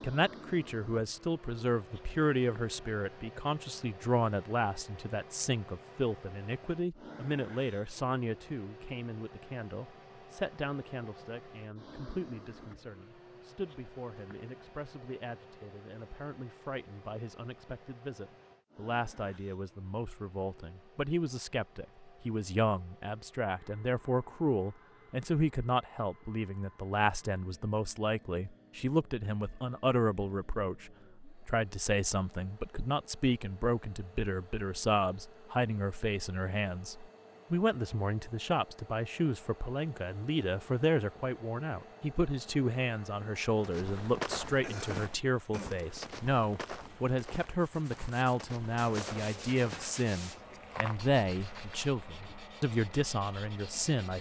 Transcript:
Can that creature who has still preserved the purity of her spirit be consciously drawn at last into that sink of filth and iniquity? A minute later, Sonia, too, came in with the candle, set down the candlestick, and, completely disconcerted, stood before him inexpressibly agitated and apparently frightened by his unexpected visit. The last idea was the most revolting, but he was a skeptic. He was young, abstract, and therefore cruel, and so he could not help believing that the last end was the most likely. She looked at him with unutterable reproach, tried to say something, but could not speak and broke into bitter, bitter sobs, hiding her face in her hands. We went this morning to the shops to buy shoes for Polenka and Lida, for theirs are quite worn out. He put his 2 hands on her shoulders and looked straight into her tearful face. No, what has kept her from the canal till now is the idea of sin, and they, the children. Of your dishonor and your sin, I